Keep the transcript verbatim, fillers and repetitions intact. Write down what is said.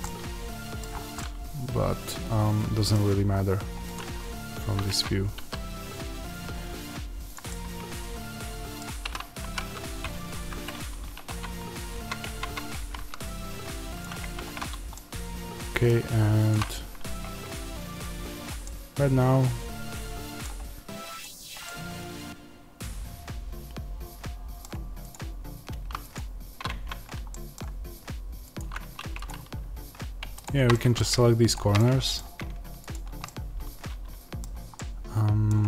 but um, doesn't really matter from this view. Okay, and right now yeah, we can just select these corners. Um,